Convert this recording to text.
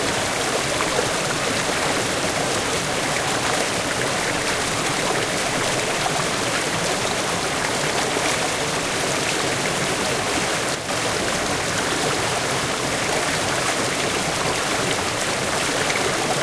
(no speech)